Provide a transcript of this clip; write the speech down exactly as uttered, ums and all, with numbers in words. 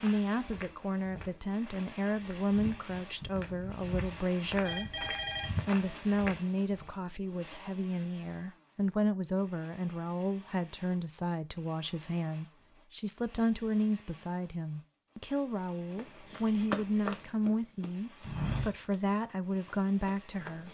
In the opposite corner of the tent, an Arab woman crouched over a little brazier, and the smell of native coffee was heavy in the air. And when it was over, and Raoul had turned aside to wash his hands, she slipped onto her knees beside him. Kill Raoul when he would not come with me, but for that I would have gone back to her.